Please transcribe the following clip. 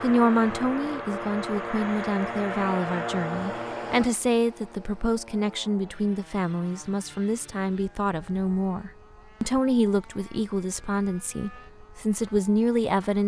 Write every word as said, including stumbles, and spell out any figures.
Signor Montoni is going to acquaint Madame Clairval of our journey, and to say that the proposed connection between the families must from this time be thought of no more. Montoni he looked with equal despondency, since it was nearly evident